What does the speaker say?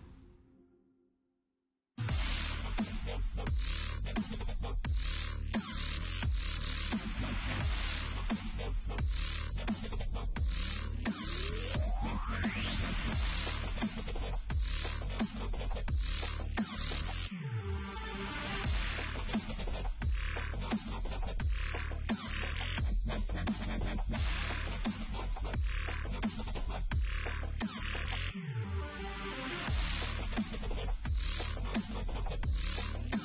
(no speech)